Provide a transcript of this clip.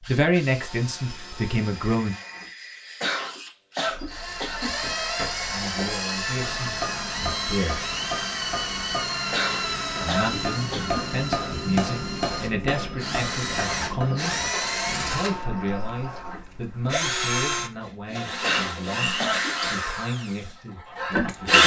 The very next instant became a groan. Here. And Matt Bloom, fenced with music, in a desperate effort at economy, his wife had realised that money saved in that way was lost, and time wasted was